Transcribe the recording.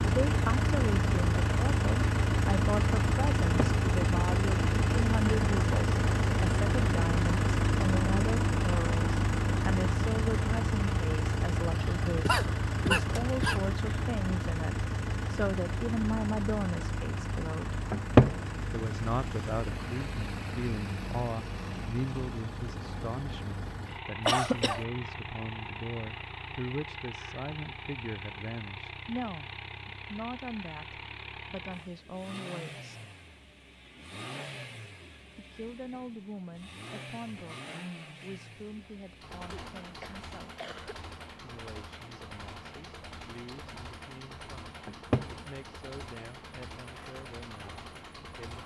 They actually came with offer. I bought her presents. They valued 1,500 rupees, a set of diamonds, and another pearls, and a silver dressing case as luxury goods, with all sorts of things in it, so that even my Madonna's face glowed. It was not without a creeping feeling of awe, mingled with his astonishment, that Nathan gazed upon the door, through which the silent figure had vanished. No, not on that, but on his own words. He killed an old woman, a pawnbroker, with whom he had pawned things himself. Relations of masses, leaves in between funds. It makes so damp and unfair their mouth, in